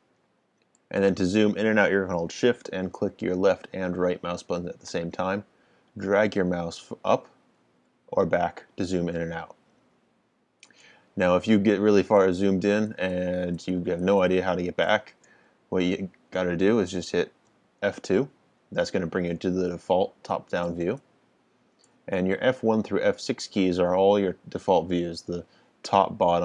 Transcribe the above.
And then to zoom in and out, you're going to hold Shift and click your left and right mouse buttons at the same time. Drag your mouse up or back to zoom in and out. Now if you get really far zoomed in and you have no idea how to get back, what you got to do is just hit F2. That's going to bring you to the default top-down view. And your F1 through F6 keys are all your default views, the top, bottom,